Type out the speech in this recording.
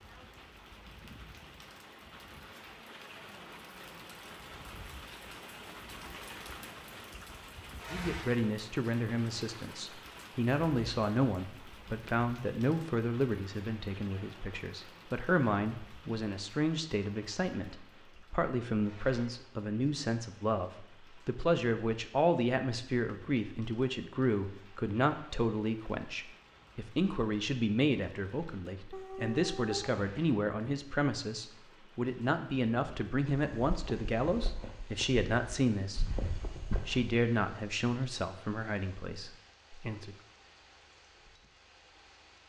Immediate readiness to render him assistance. He not only saw no one, but found that no further liberties had been taken with his pictures. But her mind was in a strange state of excitement, partly from the presence of a new sense of love, the pleasure of which all the atmosphere of grief into which it grew could not totally quench. If inquiry should be made after Wolkenlicht, and this were discovered anywhere on his premises, would it not be enough to bring him at once to the gallows? If she had not seen this, she dared not have shown herself from her hiding place. Answered.